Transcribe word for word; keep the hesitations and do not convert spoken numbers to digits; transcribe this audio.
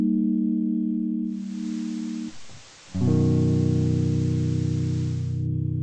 (no speech)